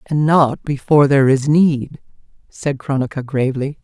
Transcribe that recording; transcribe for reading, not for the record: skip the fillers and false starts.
and not before there is need," said Kronika gravely.